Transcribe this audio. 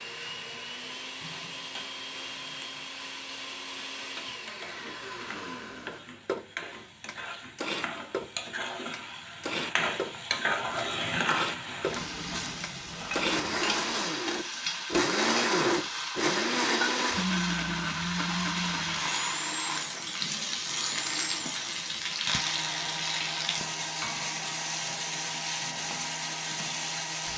(no speech)